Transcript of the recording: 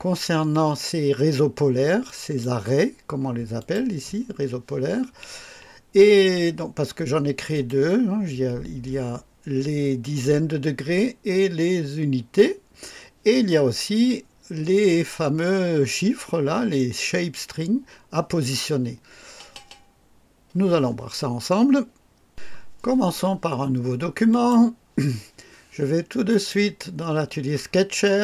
concernant ces réseaux polaires, ces arrêts, comme on les appelle ici, réseaux polaires. Et donc, parce que j'en ai créé deux, hein, il y a les dizaines de degrés et les unités. Et il y a aussi les fameux chiffres, là, les shape strings à positionner. Nous allons voir ça ensemble. Commençons par un nouveau document. Je vais tout de suite dans l'atelier Sketcher.